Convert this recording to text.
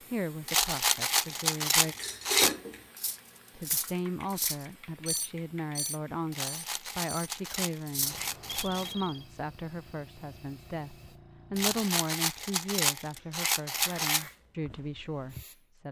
Here was a prospect for Julia Briggs. To the same altar at which she had married Lord Ongar, by Archie Clavering, 12 months after her first husband's death, and little more than 2 years after her first wedding, Drew to be sure.